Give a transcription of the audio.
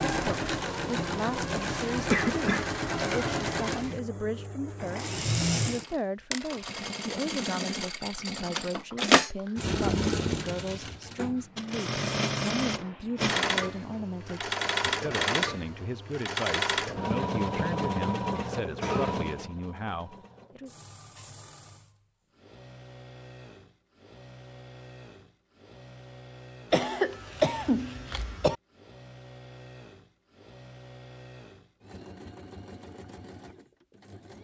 This last of the series of 2, of which the second is abridged from the first, and the third from both. The overgarments were fastened by brooches, pins, buttons, girdles, strings, and loops, many of them beautifully made and ornamented. Instead of listening to his good advice, Pinocchio turned to him and said as roughly as he knew how,